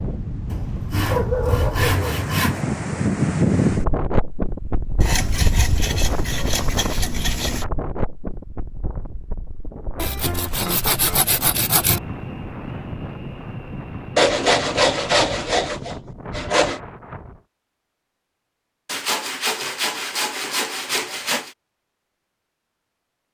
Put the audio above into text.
(no speech)